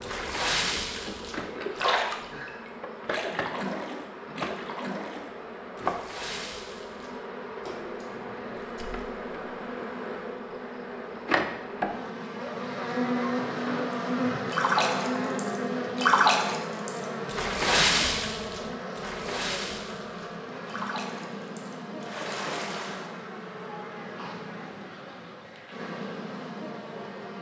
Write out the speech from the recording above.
(no speech)